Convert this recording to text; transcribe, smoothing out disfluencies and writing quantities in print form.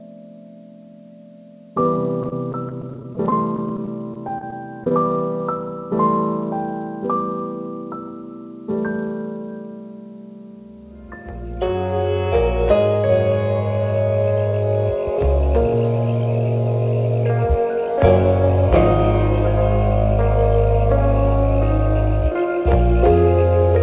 (no speech)